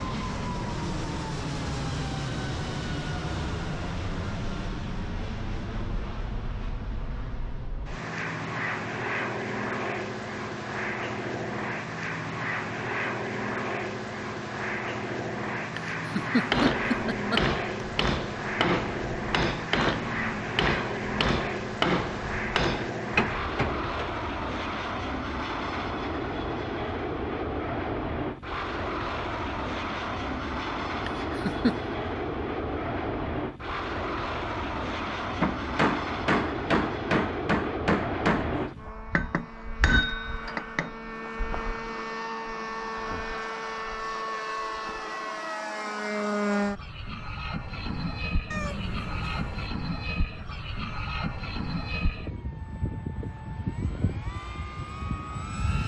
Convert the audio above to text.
(no speech)